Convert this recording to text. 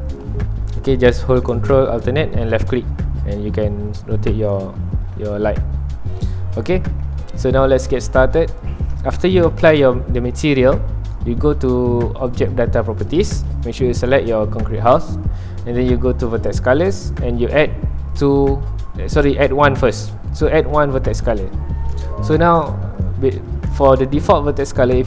Okay, just hold Control Alternate and left click, and you can rotate your light. Okay, so now let's get started. After you apply the material, you go to Object Data Properties. Make sure you select your concrete house, and then you go to Vertex Colors, and you add one first. So add one vertex color. So now for the default vertex color, if